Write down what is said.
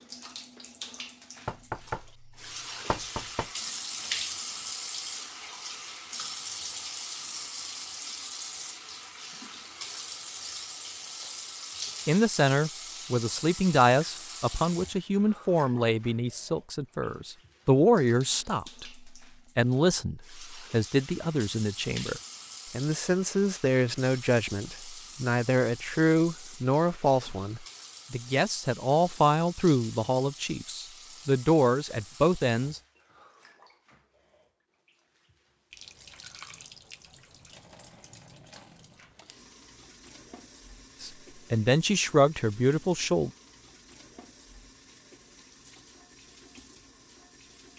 In the center was a sleeping dais upon which a human form lay beneath silks and furs. The warriors stopped and listened, as did the others in the chamber. In the senses there is no judgment, neither a true nor a false one. The guests had all filed through the Hall of Chiefs, the doors at both ends and then she shrugged her beautiful shoulders.